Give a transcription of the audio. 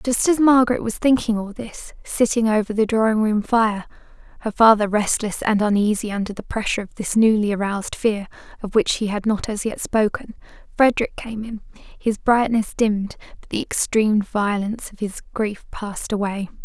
Just as Margaret was thinking all this, sitting over the drawing-room fire, her father restless and uneasy under the pressure of this newly aroused fear, of which he had not as yet spoken, Frederick came in. His brightness dimmed, but the extreme violence of his grief passed away.